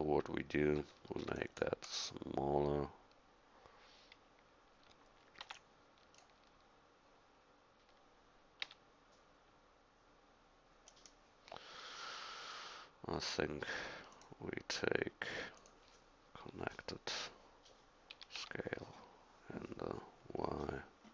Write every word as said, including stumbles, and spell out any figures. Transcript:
what we do, we make that smaller. I think we take connected scale and the Y